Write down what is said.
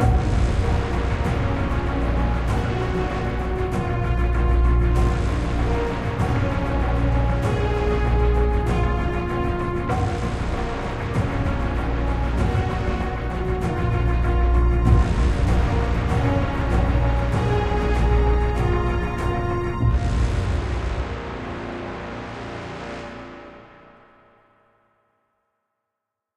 (no speech)